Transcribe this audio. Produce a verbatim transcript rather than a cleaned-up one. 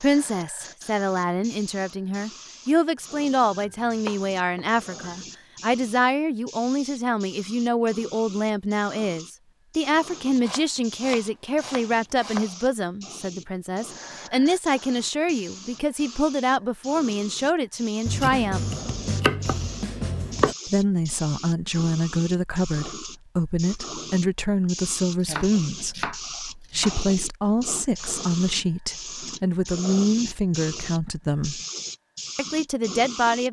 "Princess," said Aladdin, interrupting her, "you have explained all by telling me we are in Africa. I desire you only to tell me if you know where the old lamp now is." "The African magician carries it carefully wrapped up in his bosom," said the princess, "and this I can assure you, because he pulled it out before me and showed it to me in triumph." Then they saw Aunt Joanna go to the cupboard, open it, and return with the silver spoons. She placed all six on the sheet, and with a lean finger counted them. Directly to the dead body of